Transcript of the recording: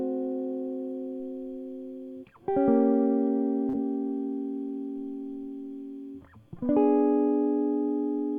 (no speech)